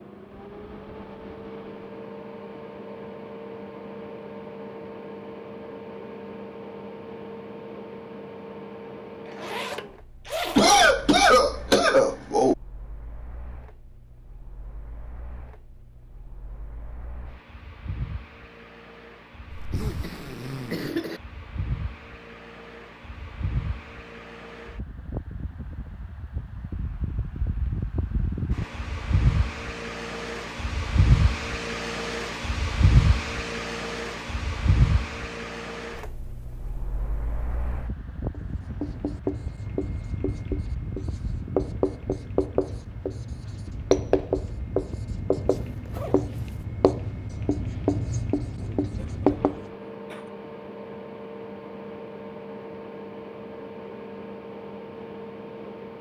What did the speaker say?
(no speech)